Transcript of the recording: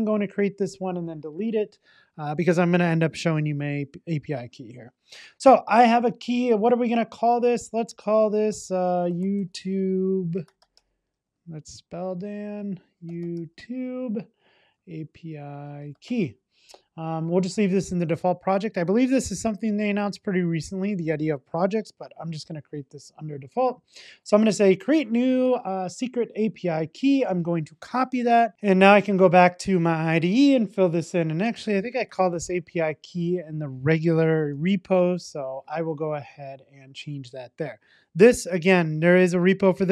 I'm going to create this one and then delete it because I'm going to end up showing you my API key here. So I have a key. What are we going to call this? Let's call this YouTube. Let's spell Dan YouTube API key. We'll just leave this in the default project. I believe this is something they announced pretty recently, the idea of projects, but I'm just going to create this under default. So I'm going to say create new secret API key. I'm going to copy that. And now I can go back to my IDE and fill this in. And actually, I think I call this API key in the regular repo. So I will go ahead and change that there. This, again, there is a repo for this.